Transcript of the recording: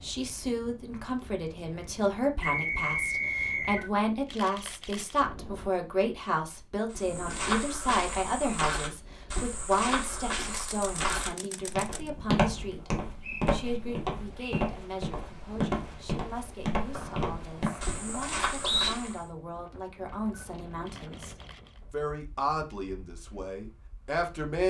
She soothed and comforted him until her panic passed, and when at last they stopped before a great house built in on either side by other houses, with wide steps of stone descending directly upon the street, she had regained a measure of composure. She must get used to all this, and not expect to find all the world like her own sunny mountains. Very oddly in this way, after